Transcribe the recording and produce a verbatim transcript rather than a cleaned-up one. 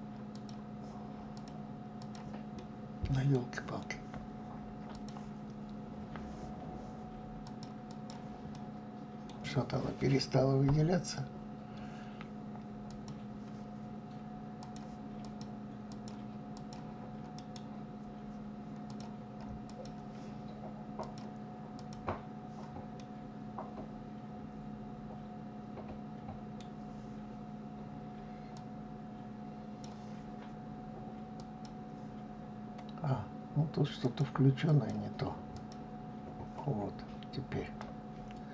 На елки-палки. Что-то она перестала выделяться. А, ну тут что-то включенное не то. Вот, теперь.